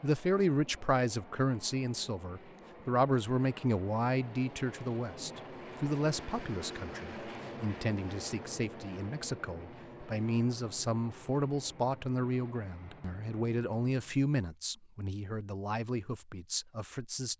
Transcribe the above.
With a fairly rich prize of currency and silver, the robbers were making a wide detour to the west, through the less populous country, intending to seek safety in Mexico by means of some fordable spot on the Rio Grande. Had waited only a few minutes when he heard the lively hoofbeats of Fritz's